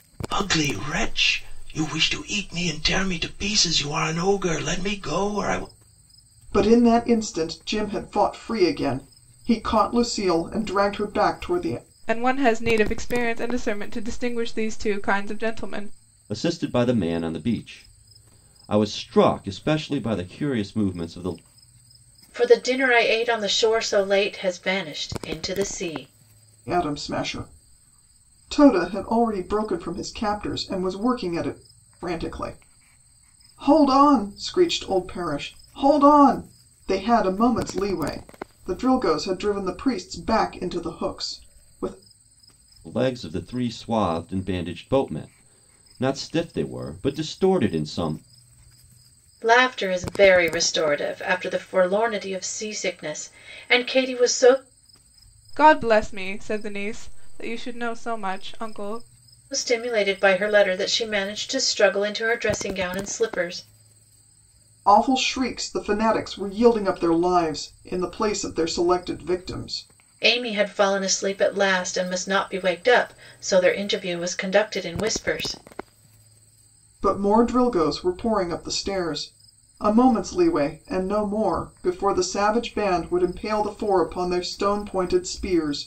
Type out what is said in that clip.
Ugly wretch! You wish to eat me and tear me to pieces. You are an ogre. Let me go, or I will... But in that instant Jim had fought free again. He caught Lucille and dragged her back toward the... And one has need of experience and discernment to distinguish these two kinds of gentlemen. Assisted by the man on the beach. I was struck especially by the curious movements of the... For the dinner I ate on the shore so late has vanished into the sea. Atom Smasher. Tota had already broken from his captors and was working at it frantically. "Hold on!" screeched Old Parrish. "Hold on!" They had a moment's leeway. The Drilgos had driven the priests back into the hooks. With the legs of the three swathed and bandaged boatmen. Not stiff they were, but distorted in some... Laughter is very restorative after the forlornity of seasickness, and Katie was so... God bless me, said the niece, that you should know so much, uncle. Stimulated by her letter that she managed to struggle into her dressing gown and slippers. Awful shrieks, the fanatics were yielding up their lives in the place of their selected victims. Amy had fallen asleep at last and must not be waked up, so their interview was conducted in whispers. But more Drilgos were pouring up the stairs. A moment's leeway, and no more, before the savage band would impale the four upon their stone-pointed spears.